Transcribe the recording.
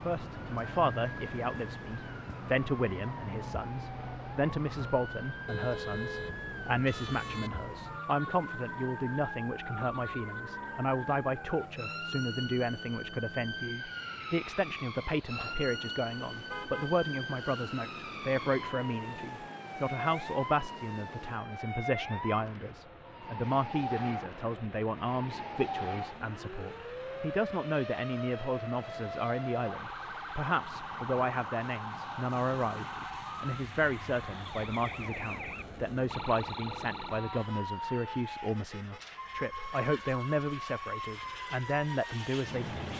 First to my father, if he outlives me, then to William and his sons, then to Mrs. Bolton and her sons, and Mrs. Matcham and hers. I am confident you will do nothing which can hurt my feelings, and I will die by torture sooner than do anything which could offend you. The extension of the patent of peerage is going on, but the wording of my brother's note they have wrote for a meaning to. Not a house or bastion of the town is in possession of the islanders, and the Marquis de Niza tells me they want arms, victuals, and support. He does not know that any Neapolitan officers are in the island. Perhaps, although I have their names, none are arrived, and it is very certain, by the Marquis's account, that no supplies have been sent by the governors of Syracuse or Messina. Trip, I hope they will never be separated, and then let them do as they please.